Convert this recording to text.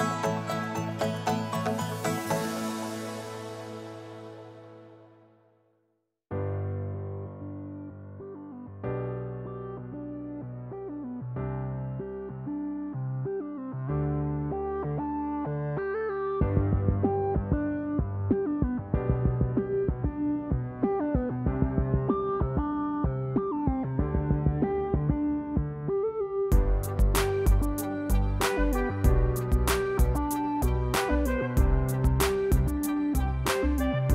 (no speech)